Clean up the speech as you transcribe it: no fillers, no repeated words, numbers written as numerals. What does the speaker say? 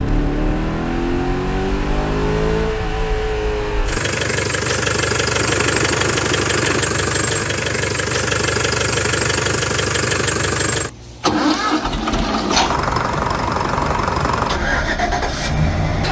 (no speech)